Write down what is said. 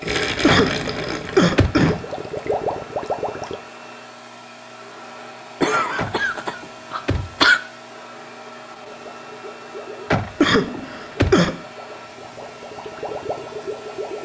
(no speech)